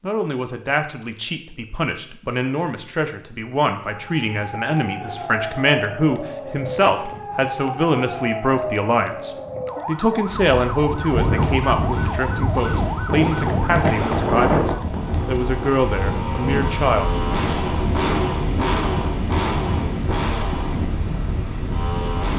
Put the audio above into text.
Not only was a dastardly cheat to be punished, but an enormous treasure to be won by treating as an enemy this French commander who, himself, had so villainously broke the alliance. They took in sail and hove to as they came up with the drifting boats, laden to capacity with survivors. There was a girl there, a mere child.